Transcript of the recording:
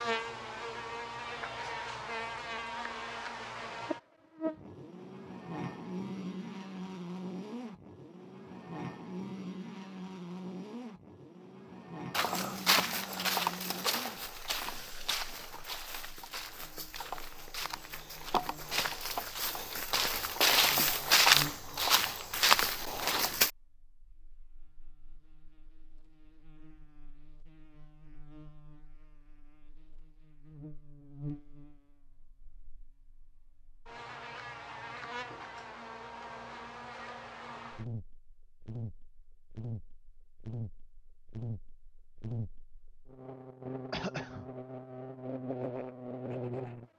(no speech)